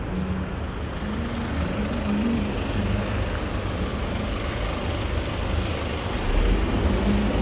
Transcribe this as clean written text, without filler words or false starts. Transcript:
(no speech)